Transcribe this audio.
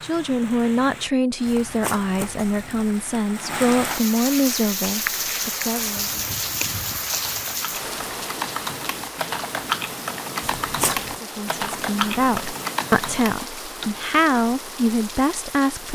Children who are not trained to use their eyes and their common sense grow up the more miserable, the cleverer. Consequences came about, not tell, and how you had best ask